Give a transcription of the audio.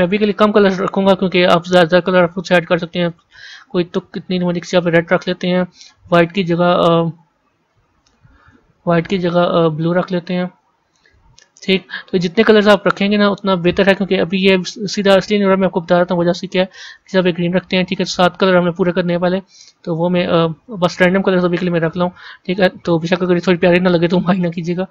फेविक के लिए कम कलर रखूँगा क्योंकि आप ज़्यादा कलर खुद से ऐड कर सकते हैं। कोई तो कितनी मर्जी से आप रेड रख लेते हैं, वाइट की जगह ब्लू रख लेते हैं। ठीक, तो जितने कलर्स आप रखेंगे ना उतना बेहतर है, क्योंकि अभी ये सीधा इसलिए नहीं हो रहा, मैं आपको बता रहा हूँ वजह से क्या है। जैसे आप ग्रीन रखते हैं, ठीक है, 7 कलर हमने पूरे करने वाले, तो वो मैं बस रैंडम कलर अभी के लिए मैं रख लूँ। ठीक है, तो बेशक अगर थोड़ी प्यारी ना लगे तो माइंड ना कीजिएगा।